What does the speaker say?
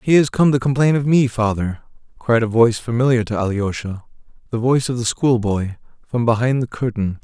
"He has come to complain of me, father," cried a voice familiar to Alyosha, the voice of the schoolboy, from behind the curtain